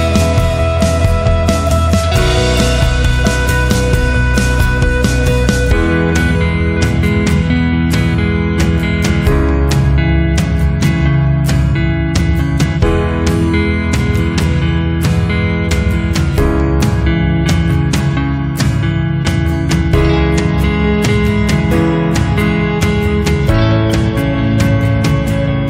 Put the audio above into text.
(no speech)